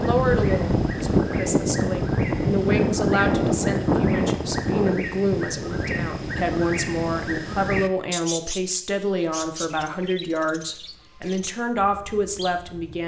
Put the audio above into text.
Lowered a little, whispered Chris huskily, and the wings allowed to descend a few inches, beaming the gloom as it went down. Head once more, and the clever little animal paced steadily on for about 100 yards, and then turned off to its left and began